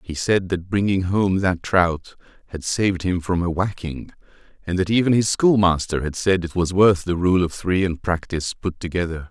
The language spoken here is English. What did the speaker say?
He said that bringing home that trout had saved him from a whacking, and that even his schoolmaster had said it was worth the rule of 3 and practice put together.